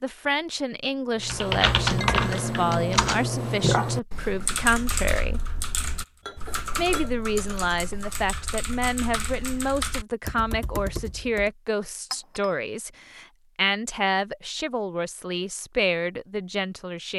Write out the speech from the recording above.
The French and English selections in this volume are sufficient to prove the contrary. Maybe the reason lies in the fact that men have written most of the comic or satiric ghost stories, and have chivalrously spared the gentler shades.